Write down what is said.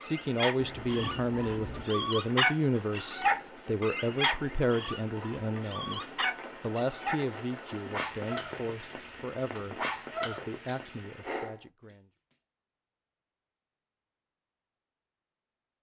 Seeking always to be in harmony with the great rhythm of the universe, they were ever prepared to enter the unknown. The last T of VQ will stand forth forever as the acme of tragic grandeur.